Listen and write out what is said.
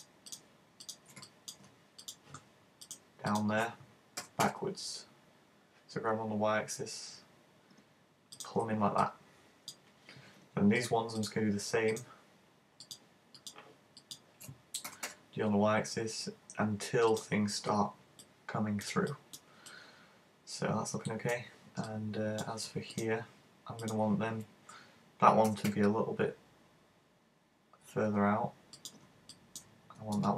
down there, backwards. So grab on the y-axis, pull them in like that. And these ones I'm just going to do the same. Do on the y-axis until things start coming through. So that's looking okay. And as for here, I'm going to want that one to be a little bit further out. I want that